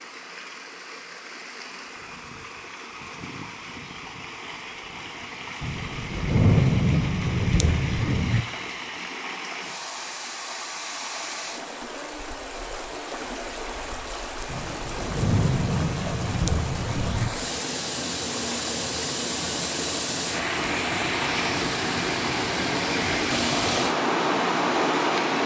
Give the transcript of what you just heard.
(no speech)